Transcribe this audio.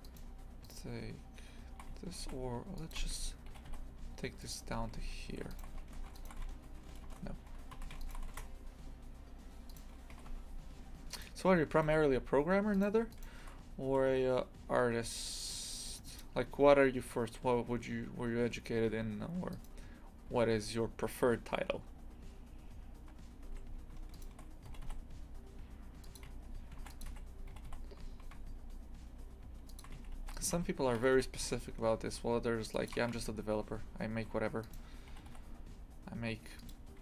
take this, or let's just take this down to here. No. So are you primarily a programmer, Nether, or a artist? Like, what are you first? What were you educated in, or what is your preferred title? Some people are very specific about this, while others like, yeah, I'm just a developer. I make whatever. I make